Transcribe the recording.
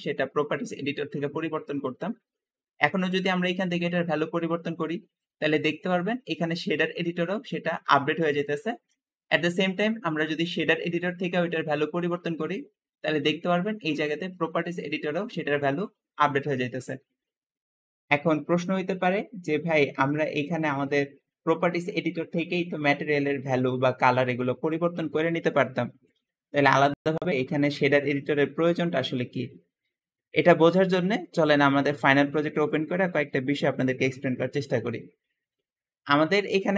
সেটা properties editor থেকে পরিবর্তন করতাম। এখনো যদি আমরা এখান থেকে এটার ভ্যালু পরিবর্তন করি তাহলে দেখতে পারবেন এখানে শেডার এডিটরও সেটা আপডেট হয়ে যেতেছে। এট দ্য সেম টাইম আমরা যদি শেডার এডিটর থেকে ওইটার ভ্যালু পরিবর্তন করি তাহলে দেখতে পারবেন এই জায়গাতে প্রপার্টিজ এডিটরও সেটার ভ্যালু আপডেট হয়ে যেতেছে। এখন প্রশ্ন হইতে পারে যে ভাই আমরা এখানে আমাদের প্রপার্টিজ এডিটর থেকেই তো ম্যাটেরিয়ালের ভ্যালু বা কালার এগুলো পরিবর্তন করে নিতে পারতাম, তাহলে আলাদাভাবে এখানে শেডার এডিটরের প্রয়োজনটা আসলে কি? এটা বোঝার জন্য চলেন আমাদের ফাইনাল প্রজেক্ট ওপেন করে কয়েকটা বিষয় আপনাদেরকে এক্সপ্লেন করার চেষ্টা করি। আমাদের এখানে